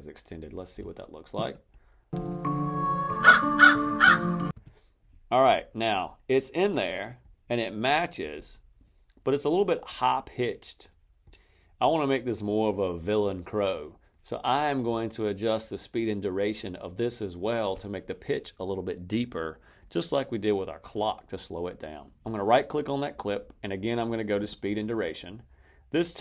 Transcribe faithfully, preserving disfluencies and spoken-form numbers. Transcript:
extended. Let's see what that looks like. All right, now it's in there and it matches, but it's a little bit high pitched. I want to make this more of a villain crow. So I am going to adjust the speed and duration of this as well to make the pitch a little bit deeper, just like we did with our clock to slow it down. I'm going to right click on that clip, and again I'm going to go to speed and duration. This